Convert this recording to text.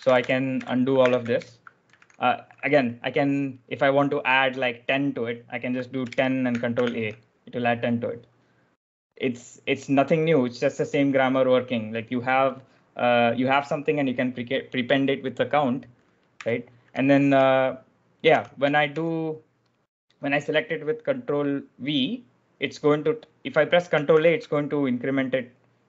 So I can undo all of this. Again, I can, if I want to add like 10 to it, I can just do 10 and Control A. It will add 10 to it. It's nothing new. It's just the same grammar working. Like you have something and you can prepend it with the count, right? And then yeah, when I select it with Control V, it's going to, if I press Control A, it's going to increment it